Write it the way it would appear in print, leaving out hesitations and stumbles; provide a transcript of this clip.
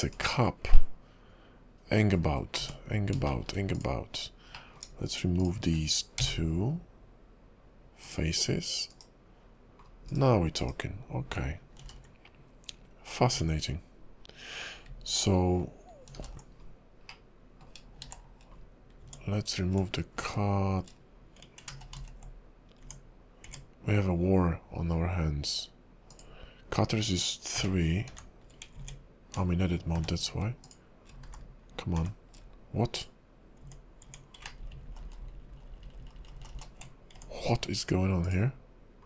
The cup. Engelbaut. Let's remove these two faces. Now we're talking. Okay. Fascinating. So let's remove the card. We have a war on our hands. Cutters is 3. I mean edit mode, that's why. Come on. What? What is going on here?